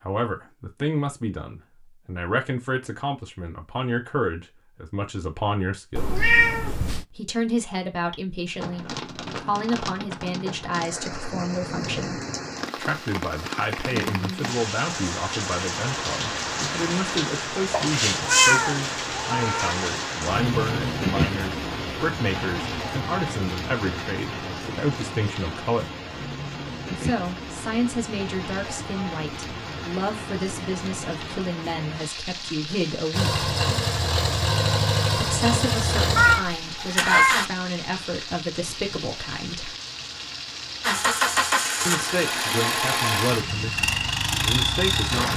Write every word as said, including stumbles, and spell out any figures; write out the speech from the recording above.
However, the thing must be done, and I reckon for its accomplishment upon your courage as much as upon your skill. He turned his head about impatiently, calling upon his bandaged eyes to perform their function. Attracted by the high pay and considerable bounties offered by the gun club, he had enlisted a close legion of stokers, iron founders, lime burners, miners, brickmakers, and artisans of every trade, without distinction of color. And so, science has made your dark skin white. Love for this business of killing men has kept you hid a week. Success of a certain kind was about to crown an effort of a despicable kind. The mistake was Captain Blood of Commission. The mistake was not